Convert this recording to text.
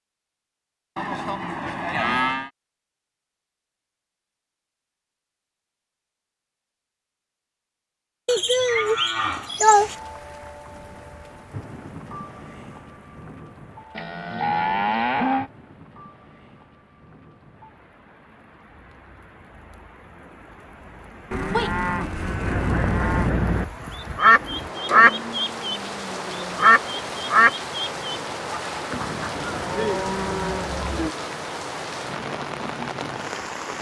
(no speech)